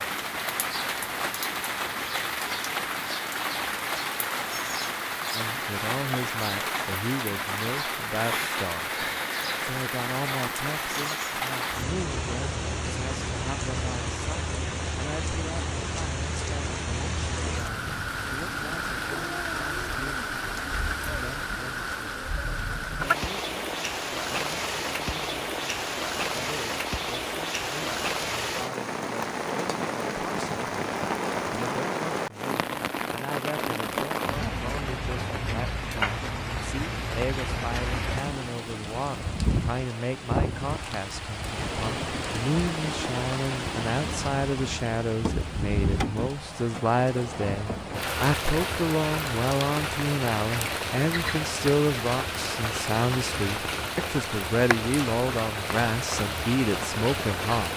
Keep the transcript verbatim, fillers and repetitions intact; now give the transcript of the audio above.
And with all his might, for he was most about starved. So I got all my taxes, and I knew that because I was to have them out of sight, and I threw out the fire and started the ocean down. It looked like a very nice view. And then and I reckon it was only just a cat time. See, they was firing cannon over the water, trying to make my carcass come on. The moon was shining, and outside of the shadows it made it most as light as day. I poked along well on through an hour, everything still as rocks and sound asleep. Breakfast was ready. We rolled on the grass and feed it smoking hot.